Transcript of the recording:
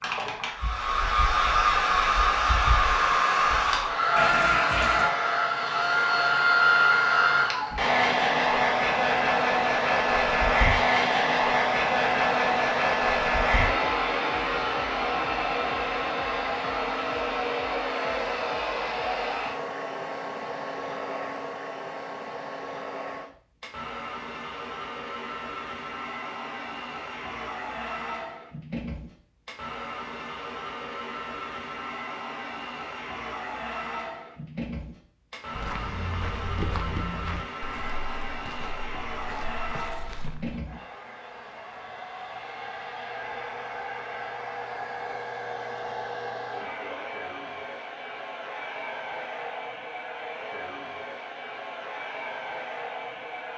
(no speech)